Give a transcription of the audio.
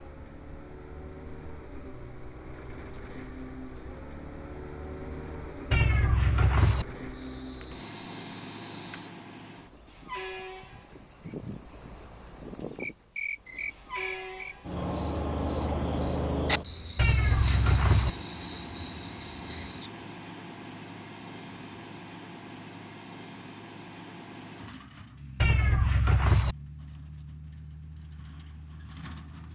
(no speech)